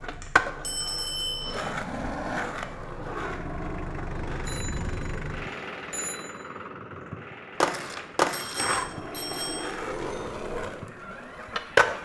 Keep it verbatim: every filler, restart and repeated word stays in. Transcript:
(no speech)